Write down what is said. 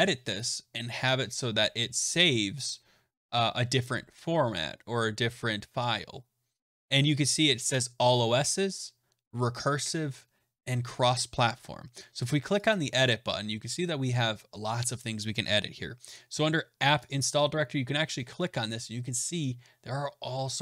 edit this and have it so that it saves a different format or a different file. And you can see it says all OSs, recursive, and cross-platform. So if we click on the edit button, you can see that we have lots of things we can edit here. So under app install directory, you can actually click on this and you can see there are all sorts